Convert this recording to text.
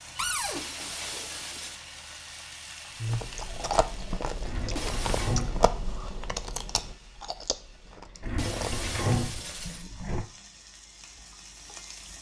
(no speech)